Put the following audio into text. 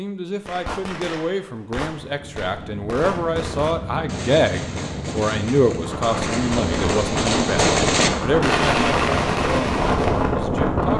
It seemed as if I couldn't get away from Graham's extract, and wherever I saw it, I gagged, for I knew it was costing me money that wasn't coming back. But every time I tried to go on my